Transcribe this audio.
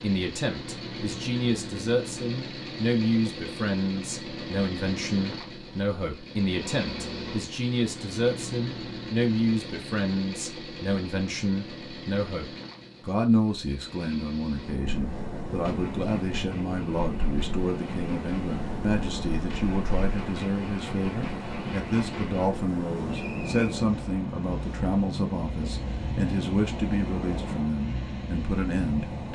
In the attempt, his genius deserts him, no muse befriends, no invention, no hope. In the attempt, his genius deserts him, no muse befriends, no invention, no hope. God knows, he exclaimed on one occasion, that I would gladly shed my blood to restore the King of England. Majesty, that you will try to deserve his favour? At this Godolphin rose, said something about the trammels of office, and his wish to be released from them, and put an end